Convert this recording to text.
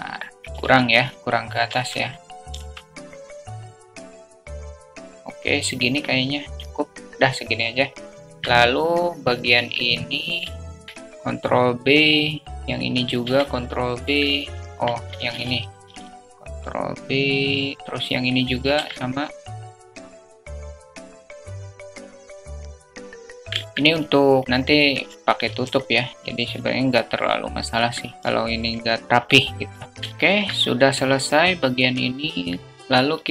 Nah, kurang ke atas ya. Oke, segini kayaknya cukup. Udah segini aja. Lalu bagian ini Ctrl B, yang ini juga Ctrl B. Oh, yang ini Ctrl B, terus yang ini juga sama. Ini untuk nanti pakai tutup ya, jadi sebenarnya nggak terlalu masalah sih kalau ini nggak rapih gitu. Oke, sudah selesai bagian ini. Lalu